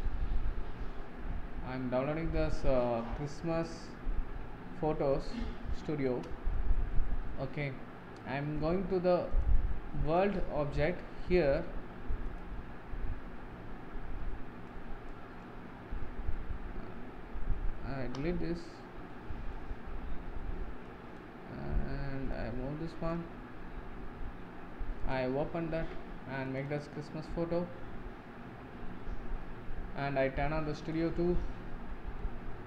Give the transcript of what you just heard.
I'm downloading this Christmas Photos Studio. Okay, I'm going to the world object here. I delete this and I move this one. I open that and make this Christmas photo, and I turn on the Studio 2.